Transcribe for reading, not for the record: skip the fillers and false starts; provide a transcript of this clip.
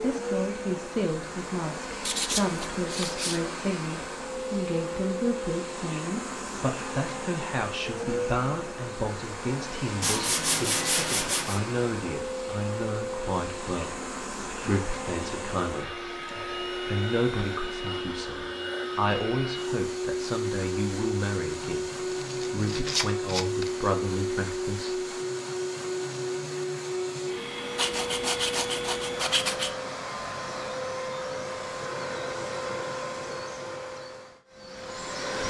This bowl he filled with musk, thumped with his great finger, and gave him to the pig, saying, "But that whole house should be barred and bolted against him was fixed." "I know, dear, I know quite well," Ruth answered kindly, "and nobody could think you so. I always hoped that someday you will marry again." Rupert went on with brotherly frankness.